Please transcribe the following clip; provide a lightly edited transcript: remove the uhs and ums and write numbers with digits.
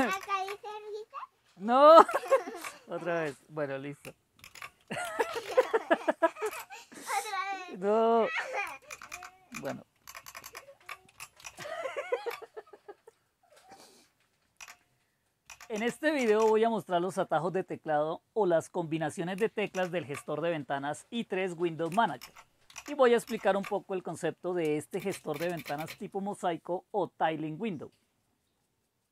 No. Otra vez. Bueno, listo. Otra vez. No. Bueno. En este video voy a mostrar los atajos de teclado o las combinaciones de teclas del gestor de ventanas i3 Windows Manager. Y voy a explicar un poco el concepto de este gestor de ventanas tipo mosaico o Tiling Window.